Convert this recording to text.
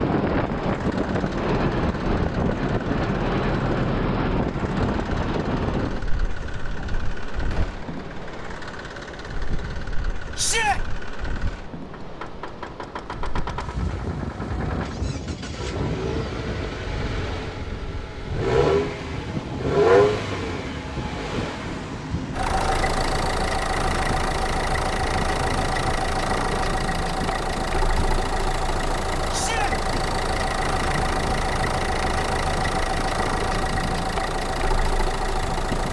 (no speech)